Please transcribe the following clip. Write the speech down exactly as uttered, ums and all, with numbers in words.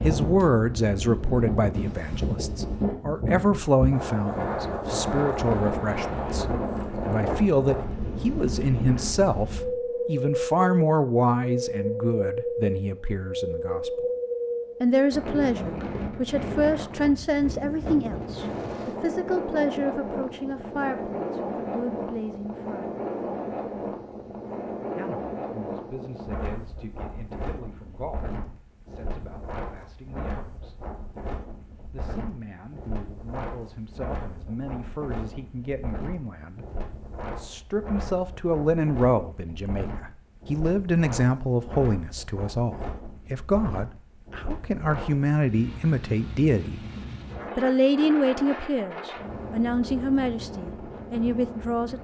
His words, as reported by the evangelists, are ever-flowing fountains of spiritual refreshments, and I feel that he was in himself even far more wise and good than he appears in the gospel. And there is a pleasure which at first transcends everything else, the physical pleasure of approaching a fireplace with a good blazing fire. Hannibal, whose business it is to get into Italy from Gaul, sets about blasting the Arabs. The same man who muffles himself in as many furs as he can get in Greenland stripped himself to a linen robe in Jamaica. He lived an example of holiness to us all. If God, how can our humanity imitate deity? But a lady in waiting appears, announcing Her Majesty, and he withdraws at